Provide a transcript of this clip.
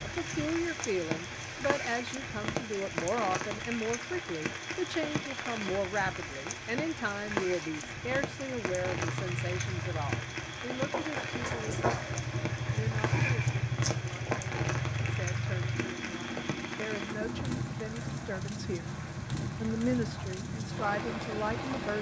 to fuel your feeling, but as you come to do it more often and more quickly, the change will come more rapidly, and in time you will be scarcely aware of the sensations at all. We looked at his pupils in amazement. "Well, I know," he said, turning to his wife. "There is no chance of any disturbance here." And the ministry, in striving to lighten the burden